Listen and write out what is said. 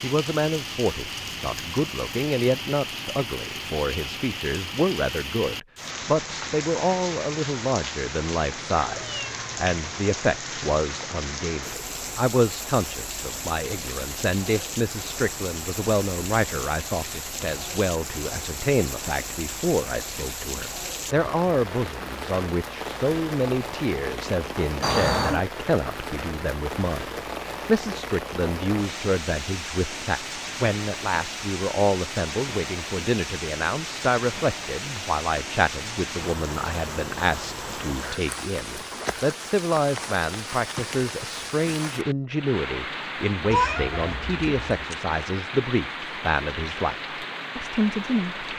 He was a man of 40, not good-looking and yet not ugly, for his features were rather good, but they were all a little larger than life-size, and the effect was ungainly. I was conscious of my ignorance, and if Mrs. Strickland was a well-known writer, I thought it as well to ascertain the fact before I spoke to her. There are bosoms on which so many tears have been shed that I cannot bedew them with mine. Mrs. Strickland used her advantage with tact. When at last we were all assembled waiting for dinner to be announced, I reflected, while I chatted with the woman I had been asked to take in, that civilized man practices a strange ingenuity in wasting on tedious exercises the brief span of his life. It's time to dinner.